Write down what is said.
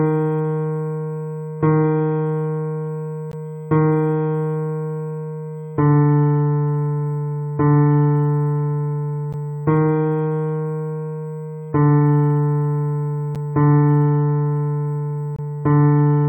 (no speech)